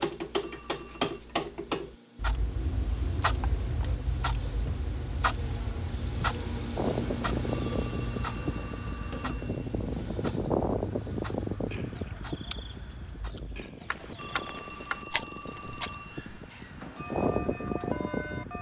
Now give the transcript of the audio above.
(no speech)